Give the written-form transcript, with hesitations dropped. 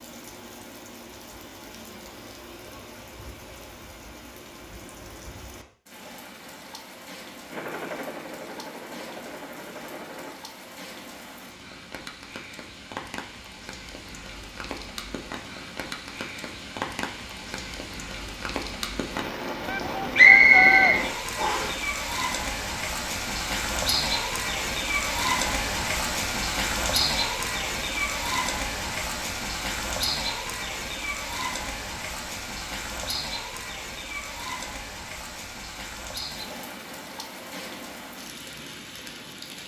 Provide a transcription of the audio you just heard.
(no speech)